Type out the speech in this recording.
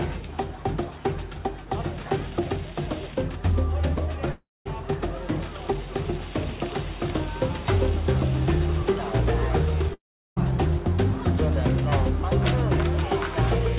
(no speech)